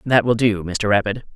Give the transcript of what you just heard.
That will do, Mr. Rapid.